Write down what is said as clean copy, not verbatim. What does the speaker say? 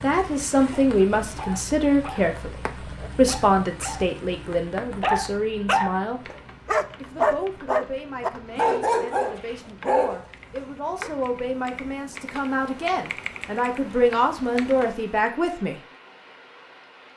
"That is something we must consider carefully," responded stately Glinda with a serene smile. "If the boat would obey my commands to enter the basement door, it would also obey my commands to come out again, and I could bring Ozma and Dorothy back with me."